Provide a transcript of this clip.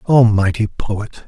Almighty poet,